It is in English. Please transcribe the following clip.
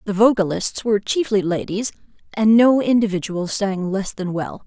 The vocalists were chiefly ladies, and no individual sang less than well.